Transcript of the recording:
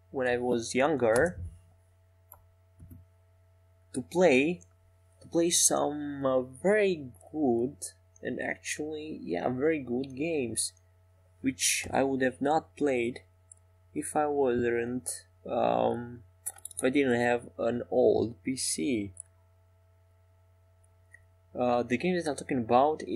when I was younger to play some very good and actually very good games, which I would have not played if I didn't have an old PC. The game that I'm talking about